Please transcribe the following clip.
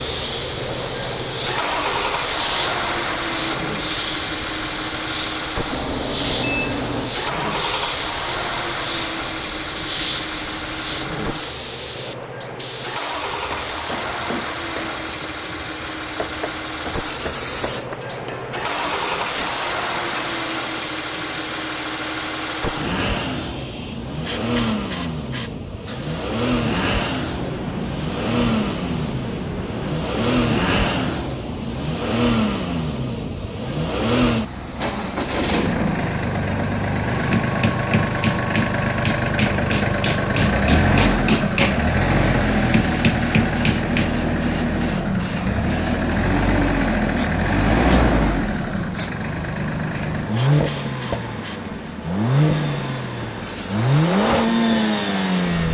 (no speech)